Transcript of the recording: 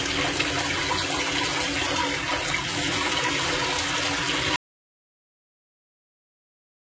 (no speech)